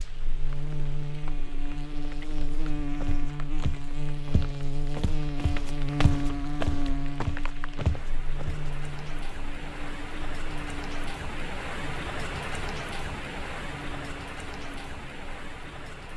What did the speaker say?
(no speech)